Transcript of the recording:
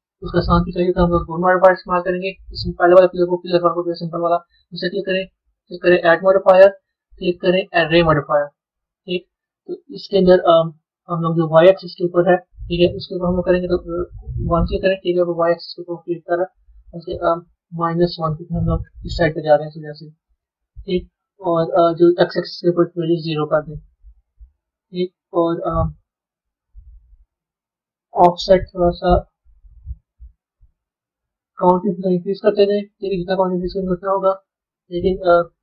उसका साथ ही चाहिए तो हम लोग मॉडिफायर इस्तेमाल करेंगे। पहले वाला क्लिक को सिंपल वाला उसे क्लिक करें ऐड मॉडिफायर, क्लिक करें एरे मॉडिफायर। ठीक, तो इसके अंदर हम लोग जो वाई एक्सिस के ऊपर है, ठीक है, उसके ऊपर हम लोग करेंगे तो 1 क्लिक करें। ठीक है, वाई एक्सिस के ऊपर क्लिक करा, उसके -1 क्लिक हम लोग इस साइड पे जा रहे हैं जैसे। ठीक, और जो एक्स एक्सिस के ऊपर वैल्यू 0 कर दें। ठीक, और ऑफसेट थोड़ा सा काउंट इंक्रीज करते जाए। ठीक है, जितना काउंट इंक्रीज करेंगे उतना होगा, लेकिन